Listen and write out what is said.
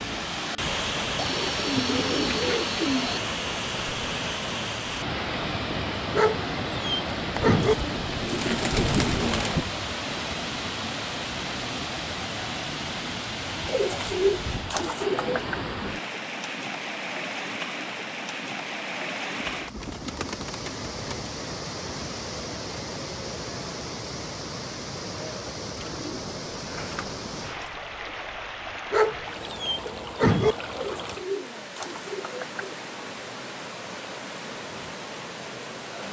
(no speech)